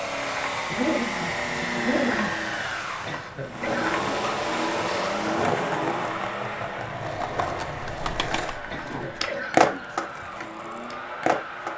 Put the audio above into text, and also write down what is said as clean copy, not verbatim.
(no speech)